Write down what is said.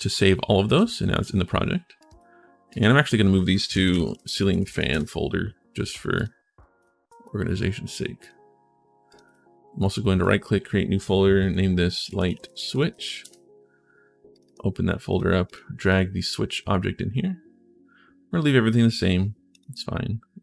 to save all of those, and now it's in the project. And I'm actually going to move these to ceiling fan folder just for organization's sake. I'm also going to right click, create new folder, and name this light switch. Open that folder up, drag the switch object in here. We're going to leave everything the same. It's fine.